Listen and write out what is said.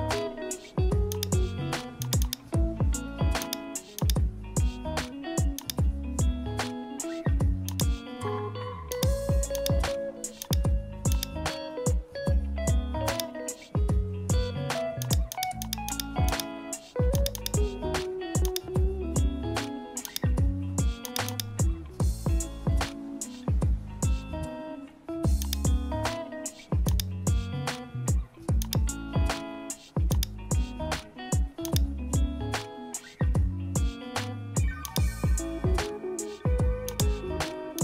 (no speech)